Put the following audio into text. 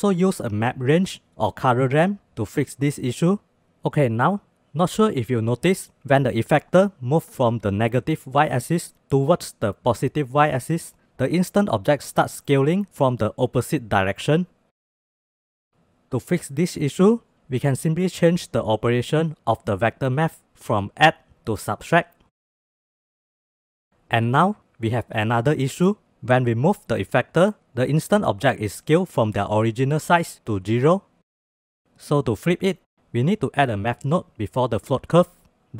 So use a map range or color ramp to fix this issue. Okay, now, not sure if you notice when the effector moves from the negative y-axis towards the positive y-axis, the instant object starts scaling from the opposite direction. To fix this issue, we can simply change the operation of the vector map from add to subtract. And now, we have another issue. When we move the effector, the instant object is scaled from their original size to 0. So to flip it, we need to add a math node before the float curve.